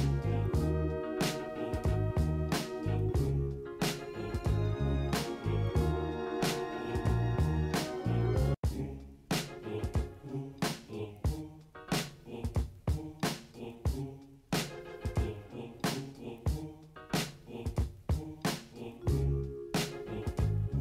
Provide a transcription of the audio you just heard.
(no speech)